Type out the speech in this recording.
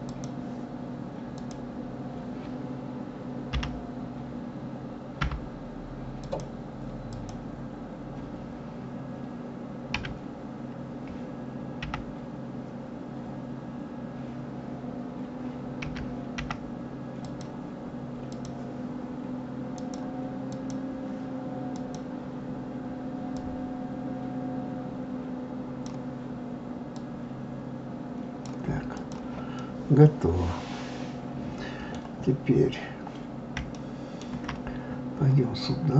Готово. Теперь пойдем сюда.